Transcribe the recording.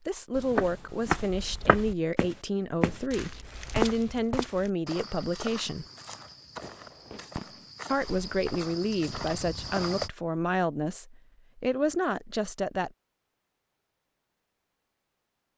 This little work was finished in the year 1803 and intended for immediate publication. Hart was greatly relieved by such unlooked-for mildness. It was not just at that